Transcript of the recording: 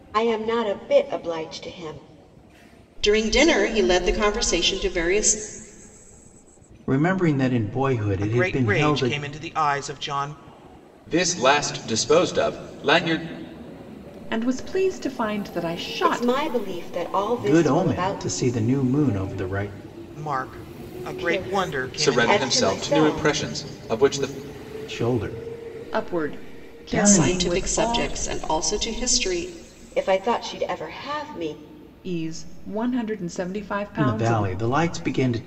I am not a bit obliged to him. During dinner, he led the conversation to various... Remembering that in boyhood it had been held... A great rage came into the eyes of John. This last disposed of, Lanyard... And was pleased to find that I shot... It's my belief that all this... Good omen to see the new moon over the right... Mark, a great wonder came... Surrendered himself to new impressions, of which the... Shoulder. Upward. To scientific subjects and also to history. If I thought she'd ever have me... Ease, 175 pounds... In the valley, the lights began to